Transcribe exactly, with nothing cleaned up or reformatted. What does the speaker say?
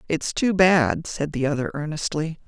"It's too bad," said the other earnestly.